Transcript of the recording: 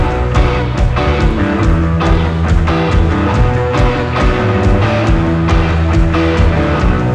(no speech)